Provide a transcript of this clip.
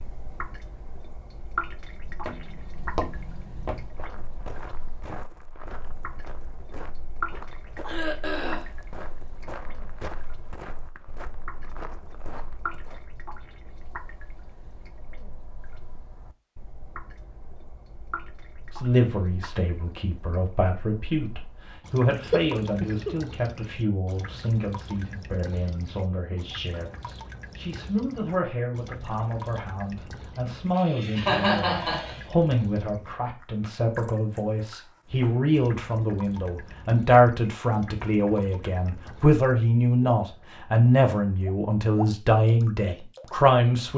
Livery stable keeper of bad repute, who had failed and who still kept a few old single-seated berlins under his shares. She smoothed her hair with the palm of her hand and smiled into her, humming with her cracked and sepulchral voice. He reeled from the window and darted frantically away again, whither he knew not, and never knew until his dying day. Crime